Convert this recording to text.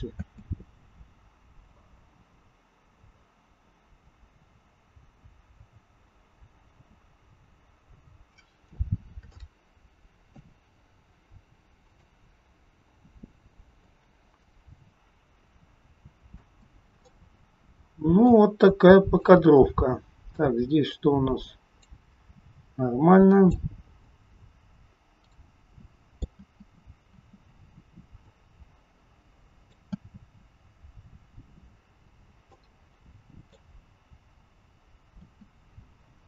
2. Ну, вот такая покадровка. Так, здесь что у нас? Нормально.